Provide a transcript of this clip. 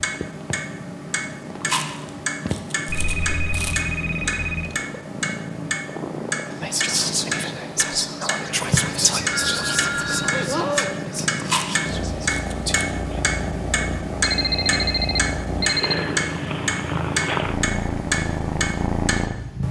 (no speech)